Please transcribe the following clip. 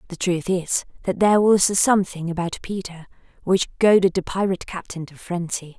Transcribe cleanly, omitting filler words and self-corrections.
The truth is that there was something about Peter which goaded the pirate captain to frenzy.